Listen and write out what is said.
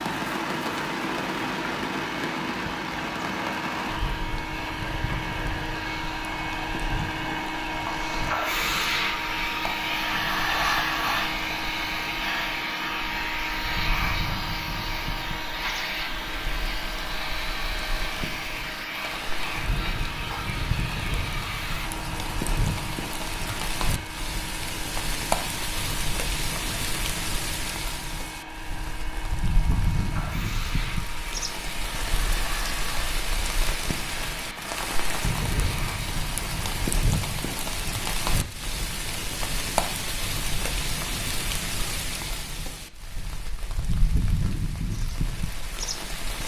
(no speech)